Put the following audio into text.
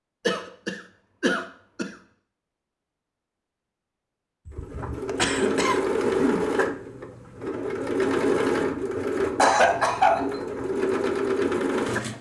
(no speech)